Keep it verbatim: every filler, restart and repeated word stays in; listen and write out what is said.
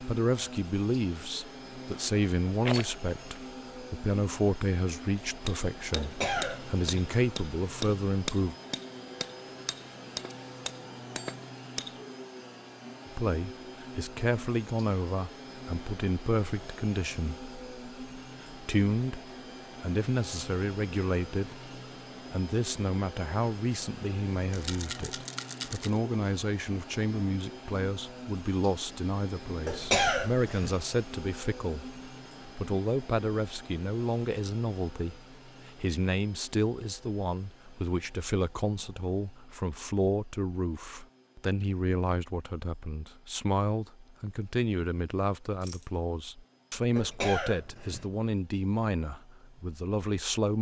Paderewski believes that save in one respect, the pianoforte has reached perfection and is incapable of further improvement. Play is carefully gone over and put in perfect condition, tuned and if necessary regulated, and this no matter how recently he may have used it. But an organization of chamber music players would be lost in either place. Americans are said to be fickle, but although Paderewski no longer is a novelty, his name still is the one with which to fill a concert hall from floor to roof. Then he realized what had happened, smiled, and continued amid laughter and applause. His famous quartet is the one in D minor, with the lovely slow